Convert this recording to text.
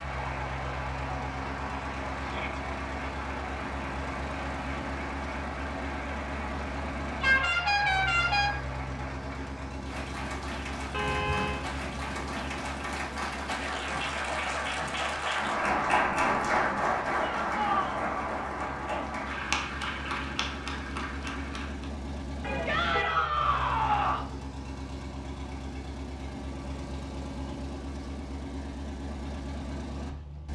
(no speech)